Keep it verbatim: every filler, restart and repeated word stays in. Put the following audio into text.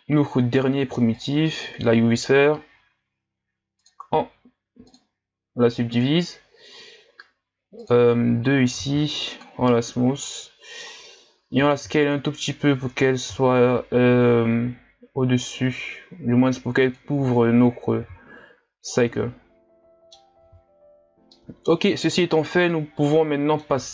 Notre dernier primitif, la U V sphere, on la subdivise. Euh, deux ici, on la smooth. Et on la scale un tout petit peu pour qu'elle soit euh, au-dessus, du moins pour qu'elle couvre notre cycle. Ok, ceci étant fait, nous pouvons maintenant passer